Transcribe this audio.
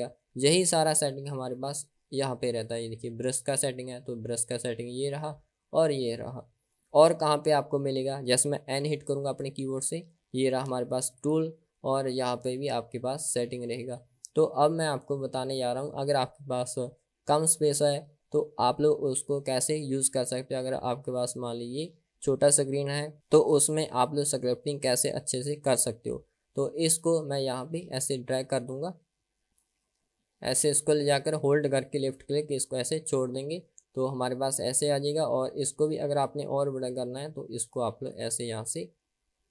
यही सारा सेटिंग हमारे पास यहाँ पे रहता है। ये देखिए ब्रश का सेटिंग है, तो ब्रश का सेटिंग ये रहा और ये रहा। और कहाँ पे आपको मिलेगा, जैसे मैं एन हिट करूँगा अपने कीबोर्ड से, ये रहा हमारे पास टूल और यहाँ पे भी आपके पास सेटिंग रहेगा। तो अब मैं आपको बताने जा रहा हूँ, अगर आपके पास कम स्पेस है तो आप लोग उसको कैसे यूज़ कर सकते हैं। अगर आपके पास मान लीजिए छोटा स्क्रीन है तो उसमें आप लोग स्क्रिप्टिंग कैसे अच्छे से कर सकते हो। तो इसको मैं यहाँ पे ऐसे ड्रैग कर दूँगा, ऐसे इसको ले जाकर होल्ड करके लेफ्ट क्लिक इसको ऐसे छोड़ देंगे तो हमारे पास ऐसे आ जाएगा। और इसको भी अगर आपने और बड़ा करना है तो इसको आप लोग ऐसे यहाँ से